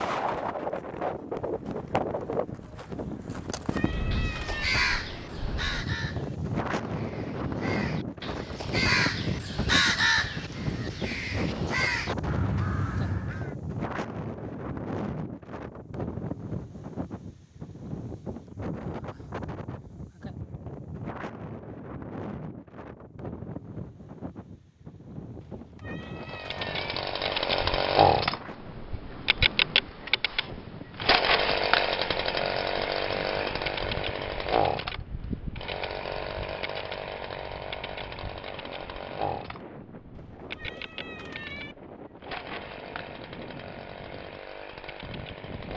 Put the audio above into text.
(no speech)